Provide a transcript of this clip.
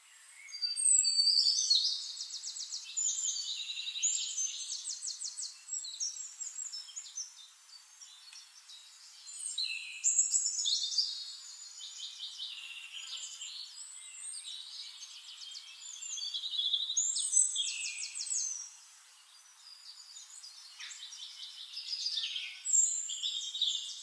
(no speech)